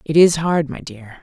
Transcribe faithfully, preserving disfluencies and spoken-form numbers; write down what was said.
It is hard, my dear.